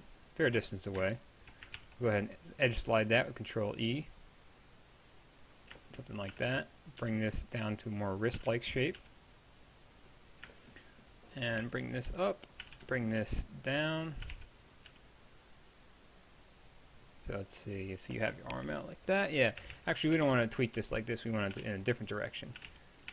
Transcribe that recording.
fair distance away. Go ahead and edge slide that with Control E. Something like that. Bring this down to a more wrist-like shape. And bring this up. Bring this down. So let's see, if you have your arm out like that, yeah. Actually, we don't want to tweak this like this. We want it in a different direction.